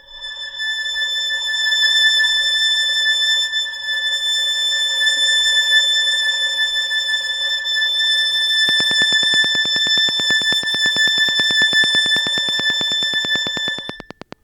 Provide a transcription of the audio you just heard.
(no speech)